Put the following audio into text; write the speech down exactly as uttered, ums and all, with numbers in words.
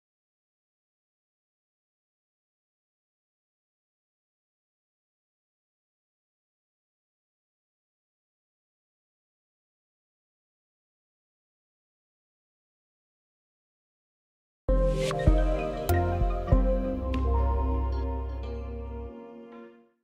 (no speech)